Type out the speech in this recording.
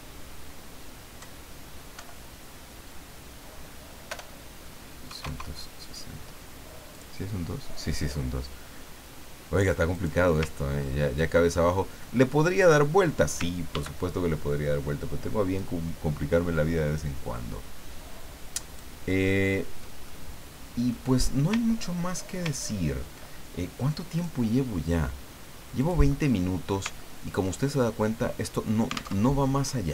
¿Sí es un 2? Sí, sí es un 2. Oiga, está complicado esto, ya cabeza abajo. ¿Le podría dar vuelta? Sí, por supuesto que le podría dar vuelta, pero tengo a bien complicarme la vida de vez en cuando. Y pues no hay mucho más que decir. ¿Cuánto tiempo llevo ya? Llevo 20 minutos y como usted se da cuenta, esto no va más allá.